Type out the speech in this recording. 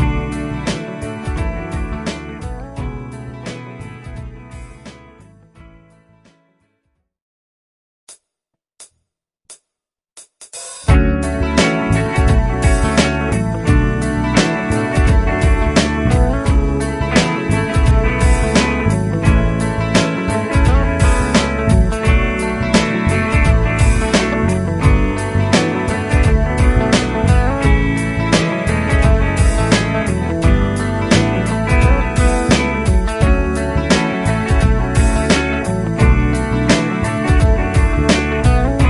(no speech)